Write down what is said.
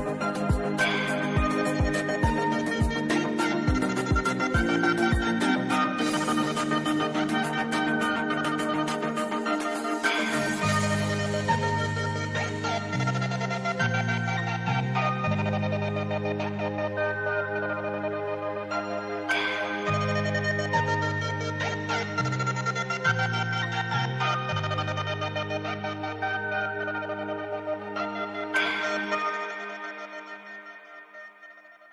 (no speech)